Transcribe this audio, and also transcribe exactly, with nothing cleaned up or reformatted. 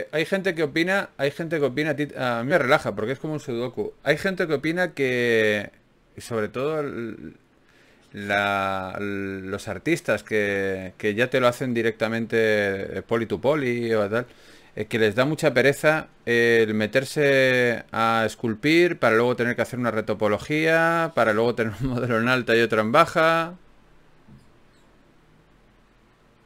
Hay gente que opina, hay gente que opina, a mí me relaja porque es como un sudoku. Hay gente que opina que, sobre todo la, los artistas que, que ya te lo hacen directamente poli to poli o tal, que les da mucha pereza el meterse a esculpir para luego tener que hacer una retopología, para luego tener un modelo en alta y otro en baja.